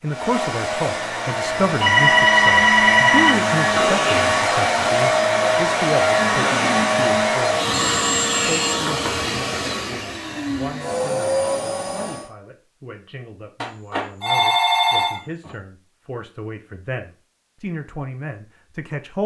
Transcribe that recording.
In the course of our talk, I discovered a mystic side, very unexpected in Professor SBL taking the pilot, who had jingled up meanwhile unnoticed, was in his turn forced to wait for them, 15 or 20 men, to catch hold